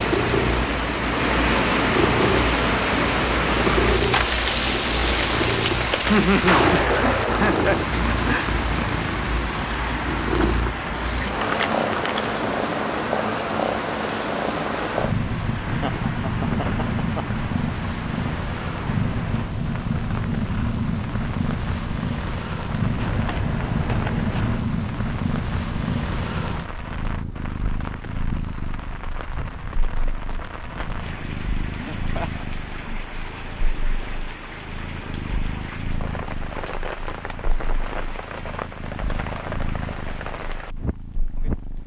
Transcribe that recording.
(no speech)